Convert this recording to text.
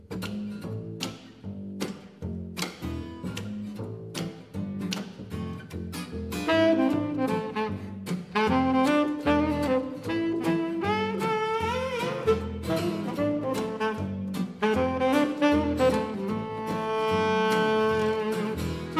(no speech)